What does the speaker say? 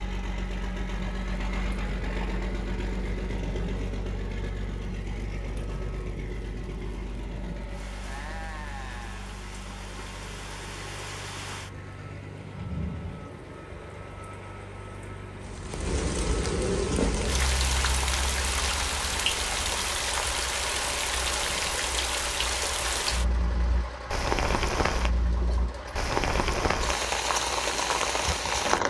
(no speech)